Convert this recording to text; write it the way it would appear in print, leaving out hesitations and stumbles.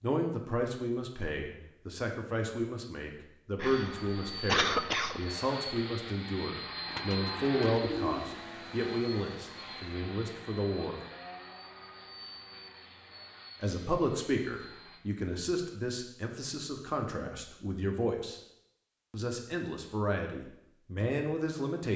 Knowing the price we must pay, the sacrifice we must make, the burdens we must carry, the assaults we must endure, knowing full well the cost, yet we enlist, and we enlist for the war. As a public speaker, you can assist this emphasis of contrast with your voice. Possess endless variety. Man with his limitations